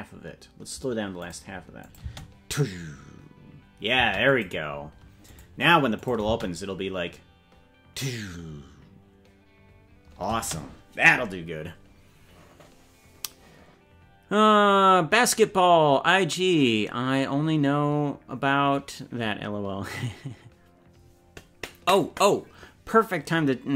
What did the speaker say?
half of it. Let's slow down the last half of that. Yeah, there we go. Now when the portal opens, it'll be like... Awesome. That'll do good. Basketball, IG. I only know about that, LOL. Oh, perfect time to...